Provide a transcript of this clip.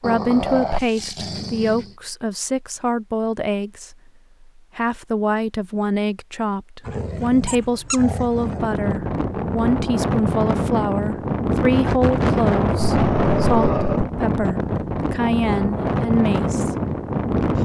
Rub into a paste the yolks of 6 hard-boiled eggs, half the white of 1 egg chopped, 1 tablespoonful of butter, 1 teaspoonful of flour, 3 whole cloves, salt, pepper, cayenne, and mace.